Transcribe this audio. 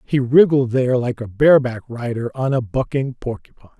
He wriggled there like a bareback rider on a bucking porcupine.